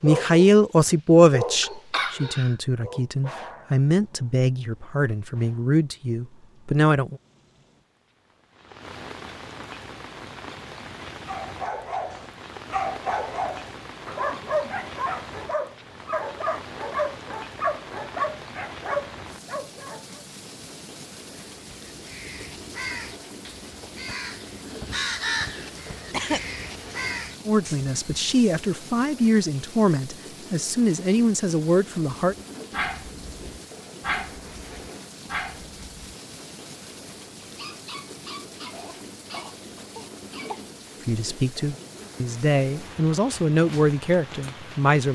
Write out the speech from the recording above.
Mikhail Osipovich, she turned to Rakitin. I meant to beg your pardon for being rude to you, but now I don't. Orderliness, but she, after 5 years in torment, as soon as anyone says a word from the heart... for you to speak to, his day, and was also a noteworthy character, miserly.